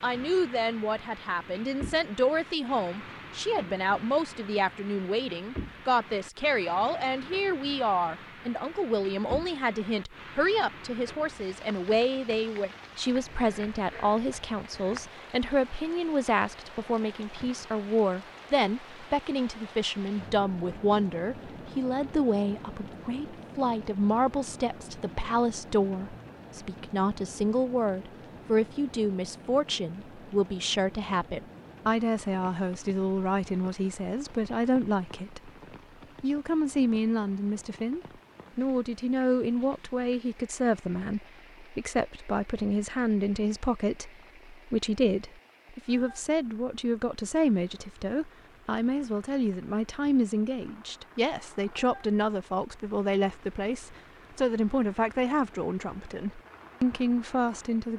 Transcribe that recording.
I knew then what had happened and sent Dorothy home. She had been out most of the afternoon waiting, got this carryall, and here we are. And Uncle William only had to hint, "Hurry up," to his horses, and away they went. She was present at all his councils, and her opinion was asked before making peace or war. Then, beckoning to the fisherman, dumb with wonder, he led the way up a great flight of marble steps to the palace door. "Speak not a single word, for if you do, misfortune will be sure to happen." I dare say our host is all right in what he says, but I don't like it. You'll come and see me in London, Mr. Finn? Nor did he know in what way he could serve the man, except by putting his hand into his pocket, which he did. If you have said what you have got to say, Major Tifto, I may as well tell you that my time is engaged. Yes, they chopped another fox before they left the place, so that in point of fact they have drawn Trumpeton. Sinking fast into the